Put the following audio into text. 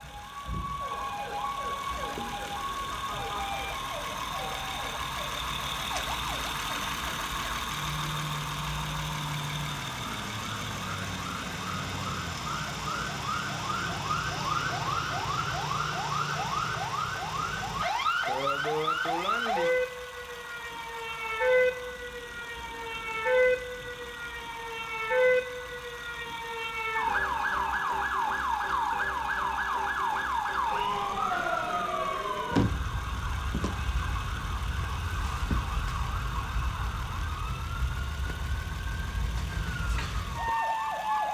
Kebetulan di